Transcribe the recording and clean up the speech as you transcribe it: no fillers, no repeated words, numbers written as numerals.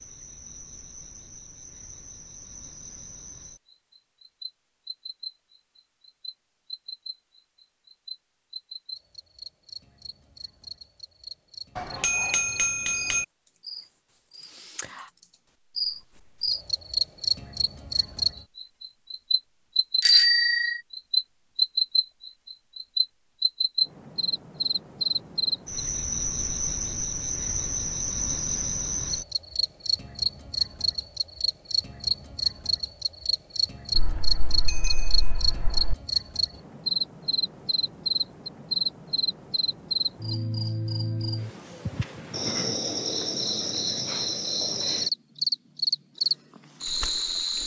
(no speech)